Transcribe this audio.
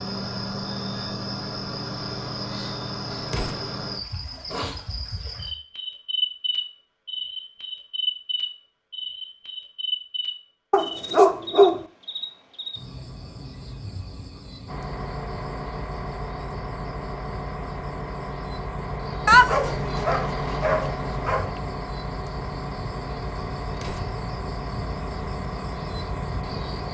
(no speech)